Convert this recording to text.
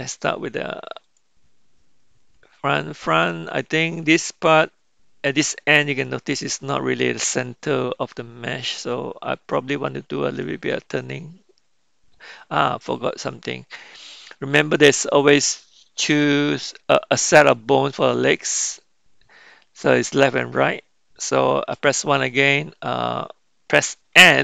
Let's start with the front. I think this part at this end, you can notice it's not really the center of the mesh. So I probably want to do a little bit of turning. Forgot something. Remember, there's always choose a set of bones for the legs. So it's left and right. So I press 1 again, press N.